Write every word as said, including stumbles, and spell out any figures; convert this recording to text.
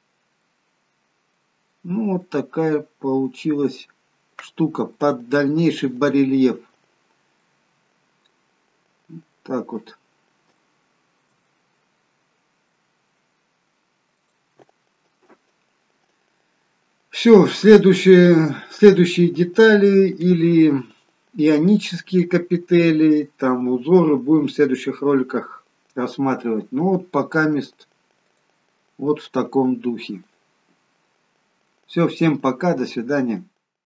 Ну, вот такая получилась штука под дальнейший барельеф. Так вот. Все, следующие, следующие детали или ионические капители, там узоры будем в следующих роликах рассматривать. Ну вот пока мест вот в таком духе. Все, всем пока, до свидания.